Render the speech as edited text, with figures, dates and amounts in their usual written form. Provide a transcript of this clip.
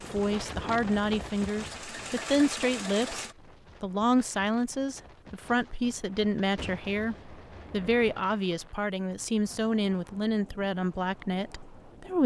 voice, the hard knotty fingers, the thin straight lips, the long silences, the front piece that didn't match her hair, the very obvious parting that seemed sewn in with linen thread on black net.